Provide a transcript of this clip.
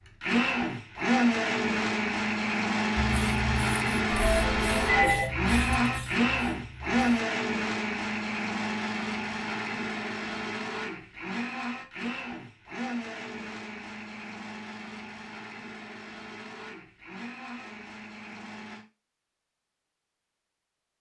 (no speech)